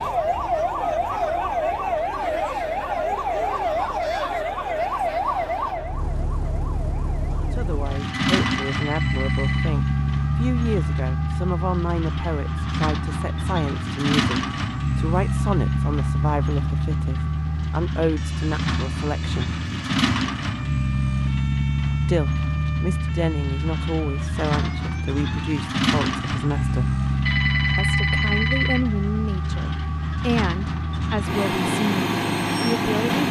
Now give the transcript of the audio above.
Otherwise, poetry is an admirable thing. A few years ago, some of our minor poets tried to set science to music, to write sonnets on the survival of the fittest, and odes to natural selection. Still, Mr. Denning is not always so anxious to reproduce the faults of his master. As to kindly and winning nature, and, as will be seen, the ability